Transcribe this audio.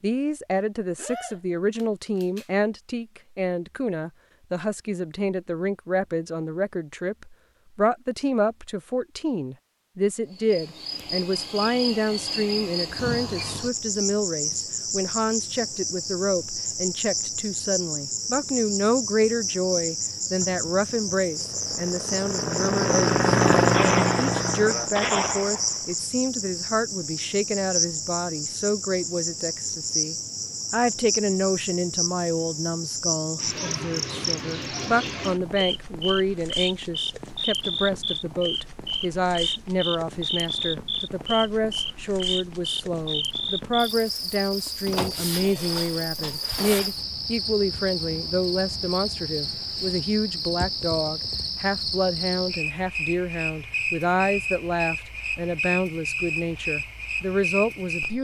These, added to the 6 of the original team and Teak and Kuna the Huskies obtained at the Rink Rapids on the record trip, brought the team up to 14. This it did, and was flying downstream in a current as swift as a mill race when Hans checked it with the rope and checked too suddenly. Buck knew no greater joy than that rough embrace and the sound of murmured oaths. Each jerk back and forth, it seemed that his heart would be shaken out of his body, so great was its ecstasy. "I've taken a notion into my old numbskull," observed Silver. Buck, on the bank, worried and anxious, kept abreast of the boat, his eyes never off his master. But the progress shoreward was slow. The progress downstream amazingly rapid. Nig, equally friendly, though less demonstrative, was a huge black dog, half bloodhound and half deerhound, with eyes that laughed and a boundless good nature. The result was a beautiful